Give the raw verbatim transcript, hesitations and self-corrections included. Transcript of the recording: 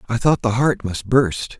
I thought the heart must burst.